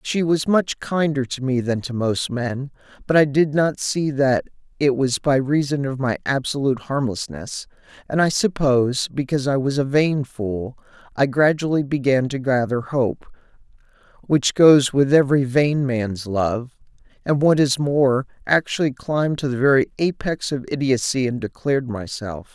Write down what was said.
She was much kinder to me than to most men, but I did not see that it was by reason of my absolute harmlessness, and I suppose, because I was a vain fool, I gradually began to gather hope, which goes with every vain man's love, and what is more, actually climbed to the very apex of idiocy and declared myself.